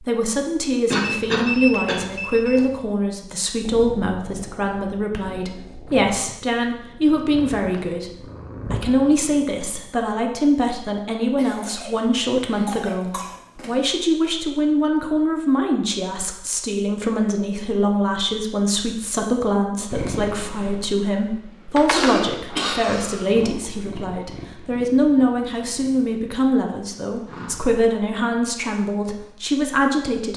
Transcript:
There were sudden tears in the fading blue eyes and a quiver in the corners of the sweet old mouth as the grandmother replied, "Yes, Dan, you have been very good. I can only say this, that I liked him better than anyone else 1 short month ago." "Why should you wish to win 1 corner of mine?" she asked, stealing from underneath her long lashes one sweet subtle glance that was like fire to him. "False logic, fairest of ladies," he replied. "There is no knowing how soon we may become lovers, though." His quivered and her hands trembled. She was agitated